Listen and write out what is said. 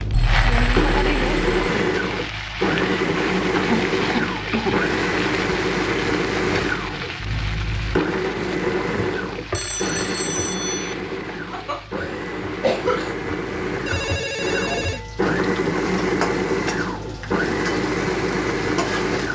(no speech)